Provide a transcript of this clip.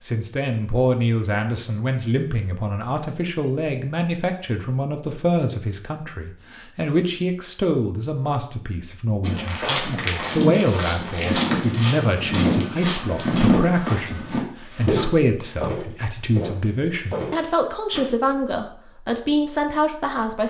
Since then, poor Niels Andersen went limping upon an artificial leg manufactured from one of the firs of his country, and which he extolled as a masterpiece of Norwegian carpentry. The whale, therefore, would never choose an ice block for prayer cushion, and sway itself in attitudes of devotion. He had felt conscious of anger at being sent out of the house by